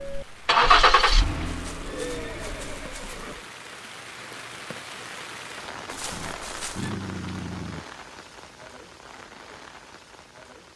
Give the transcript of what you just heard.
(no speech)